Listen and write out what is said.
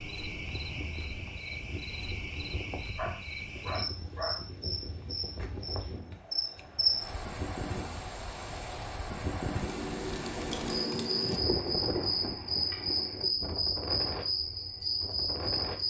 (no speech)